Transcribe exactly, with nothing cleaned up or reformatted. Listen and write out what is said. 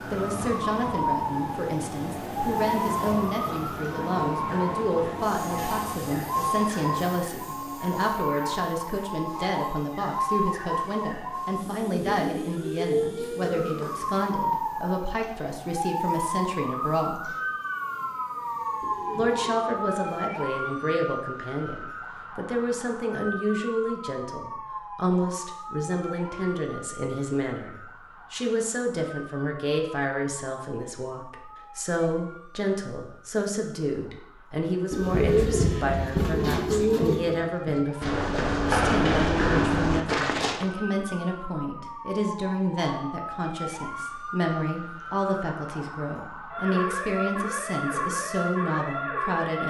There was Sir Jonathan Ratton, for instance, who ran his own nephew through the lungs in a duel fought in a paroxysm of sentient jealousy, and afterwards shot his coachman dead upon the box through his coach window, and finally died in Vienna, whither he absconded, of a pike thrust received from a sentry in a brawl. Lord Shelford was a lively and agreeable companion, but there was something unusually gentle, almost resembling tenderness in his manner. She was so different from her gay, fiery self in this walk, so gentle, so subdued, and he was more interested by her, perhaps, than he had ever been before. And commencing at a point, it is during then that consciousness, memory, all the faculties grow, and the experience of sense is so novel, crowded,